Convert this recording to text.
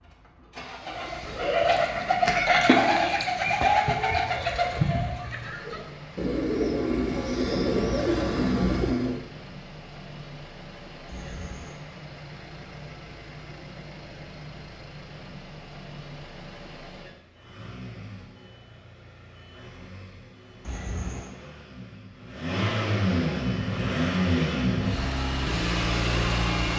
(no speech)